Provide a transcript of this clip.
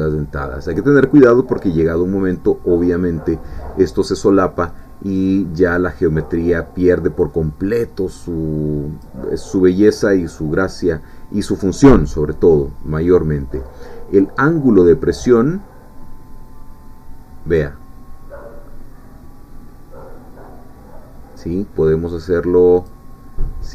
dentadas. Hay que tener cuidado porque llegado un momento, obviamente, esto se solapa y ya la geometría pierde por completo su belleza y su gracia y su función, sobre todo, mayormente. El ángulo de presión, vea, ¿sí? Podemos hacerlo